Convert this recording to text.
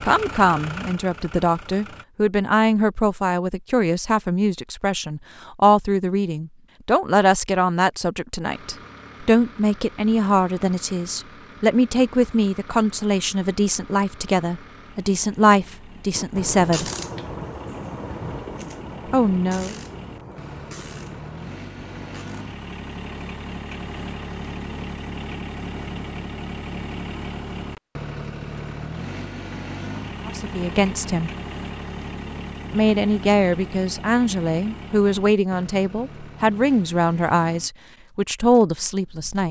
"Come, come," interrupted the doctor, who had been eyeing her profile with a curious, half amused expression all through the reading. "Don't let us get on that subject to night." "Don't make it any harder than it is. Let me take with me the consolation of a decent life together, a decent life decently severed." "Oh, no." Philosophy against him made any gayer because Angèle, who was waiting on table, had rings round her eyes, which told of sleepless nights.